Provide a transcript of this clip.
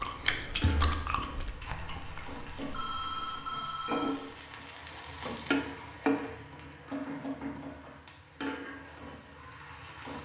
(no speech)